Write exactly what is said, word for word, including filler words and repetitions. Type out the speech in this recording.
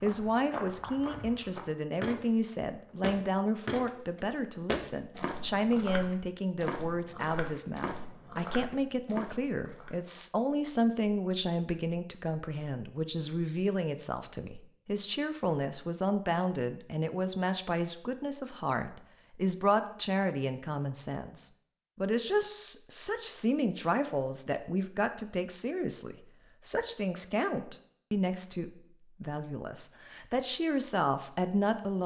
His wife was keenly interested in everything he said, laying down her fork the better to listen, chiming in, taking the words out of his mouth. I can't make it more clear. It's only something which I am beginning to comprehend, which is revealing itself to me. His cheerfulness was unbounded, and it was matched by his goodness of heart, his broad charity and common sense. But it's just such seeming trifles that we've got to take seriously. Such things count. Next to valueless. That she herself had not alone